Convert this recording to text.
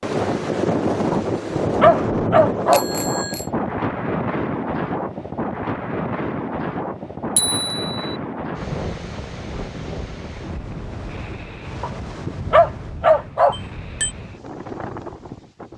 (no speech)